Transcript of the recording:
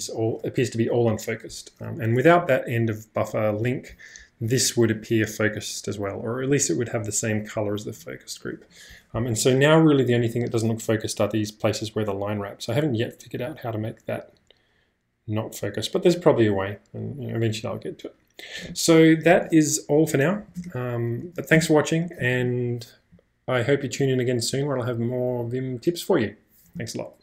appears to be all unfocused. And without that end of buffer link, this would appear focused as well, or at least it would have the same color as the focused group. And so now really the only thing that doesn't look focused are these places where the line wraps. I haven't yet figured out how to make that not focused, but there's probably a way, and eventually I'll get to it. So that is all for now, but thanks for watching, and I hope you tune in again soon where I'll have more Vim tips for you. Thanks a lot.